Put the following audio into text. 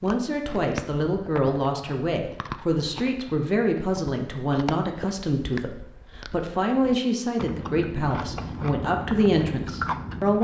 Once or twice the little girl lost her way, for the streets were very puzzling to one not accustomed to them, but finally she sighted the great palace, and went up to the entrance.